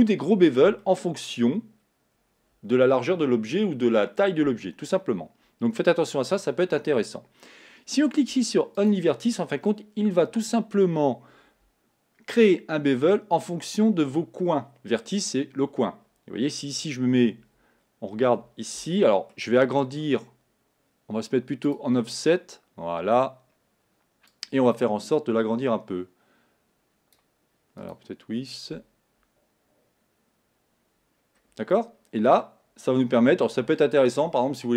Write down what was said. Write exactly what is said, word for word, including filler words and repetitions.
des gros bevel en fonction de la largeur de l'objet ou de la taille de l'objet, tout simplement. Donc faites attention à ça, ça peut être intéressant. Si on clique ici sur Only Vertice, en fin de compte, il va tout simplement créer un bevel en fonction de vos coins. Vertice, c'est le coin. Vous voyez, si ici je me mets, on regarde ici, alors je vais agrandir, on va se mettre plutôt en offset, voilà, et on va faire en sorte de l'agrandir un peu. Alors peut-être oui. D'accord? Et là, ça va nous permettre, alors ça peut être intéressant, par exemple, si vous voulez